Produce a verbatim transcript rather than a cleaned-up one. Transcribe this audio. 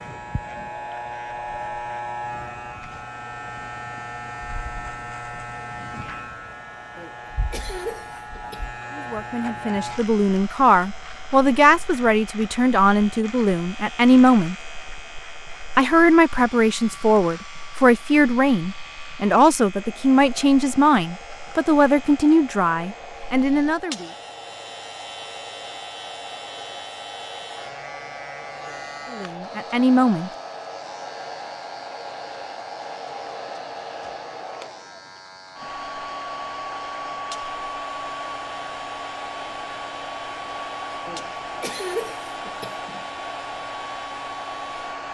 The workman had finished the balloon and car, while the gas was ready to be turned on into the balloon at any moment. I hurried my preparations forward, for I feared rain, and also that the king might change his mind, but the weather continued dry, and in another week, balloon at any moment.